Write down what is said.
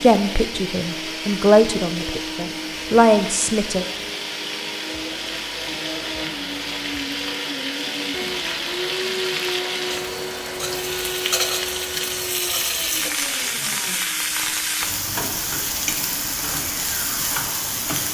Jem pictured him and gloated on the picture, lying smitten.